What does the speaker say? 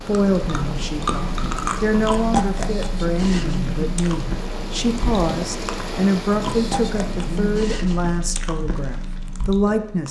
spoiled now, she thought. They're no longer fit for anyone but me. She paused and abruptly took up the third and last photograph. The likeness